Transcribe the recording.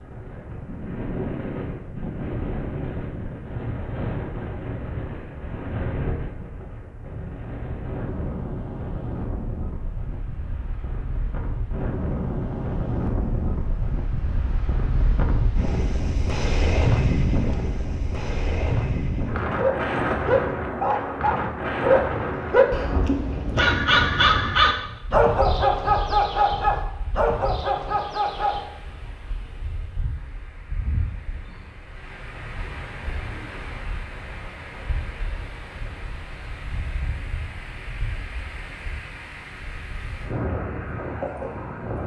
(no speech)